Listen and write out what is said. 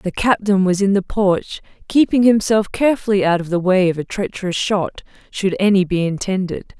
The captain was in the porch, keeping himself carefully out of the way of a treacherous shot, should any be intended.